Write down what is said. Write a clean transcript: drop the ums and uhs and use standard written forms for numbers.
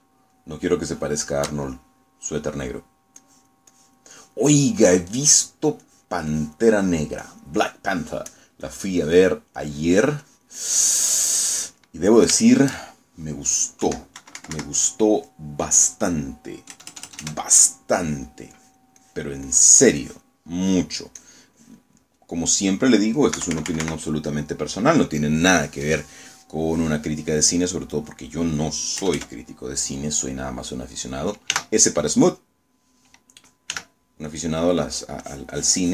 No quiero que se parezca a Arnold, suéter negro. Oiga, he visto Pantera Negra, Black Panther. La fui a ver ayer y debo decir, me gustó bastante, pero en serio, mucho. Como siempre le digo, esto es una opinión absolutamente personal, no tiene nada que ver con una crítica de cine, sobre todo porque yo no soy crítico de cine, soy nada más un aficionado. Ese para Smooth, un aficionado al cine.